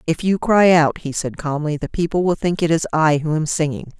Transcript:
"If you cry out," he said calmly, "the people will think it is I who am singing.